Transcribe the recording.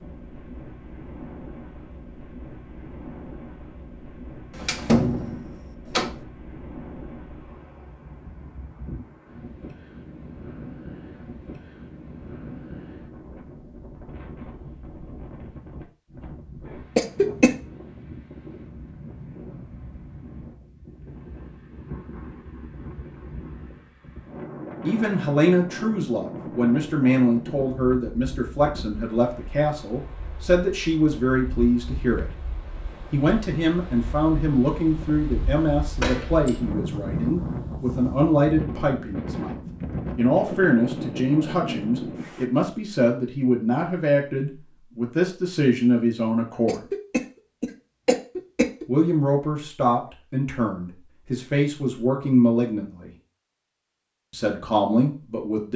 Even Helena Truslove, when Mr. Manley told her that Mr. Flexen had left the castle, said that she was very pleased to hear it. He went to him and found him looking through the MS of a play he was writing, with an unlighted pipe in his mouth. In all fairness to James Hutchings, it must be said that he would not have acted with this decision of his own accord. William Roper stopped and turned. His face was working malignantly. Said calmly, but with